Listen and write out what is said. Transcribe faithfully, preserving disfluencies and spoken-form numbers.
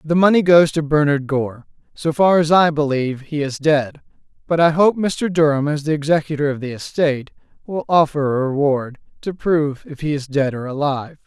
The money goes to Bernard Gore. So far as I believe, he is dead. But I hope Mister Durham, as the executor of the estate, will offer a reward to prove if he is dead or alive.